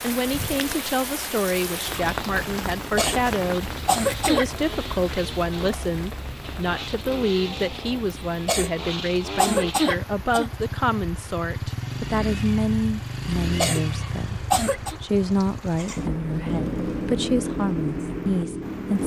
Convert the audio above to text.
and when he came to tell the story which Jack Martin had foreshadowed, it was difficult as one listened, not to believe that he was one who had been raised by nature above the common sort. But that is many, many years ago. She was not right in her head, but she was harmless, easy, and